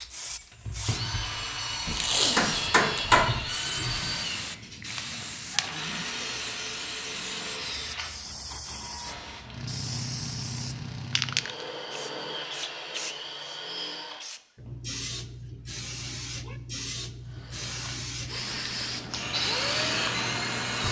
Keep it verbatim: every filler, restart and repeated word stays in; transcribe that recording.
(no speech)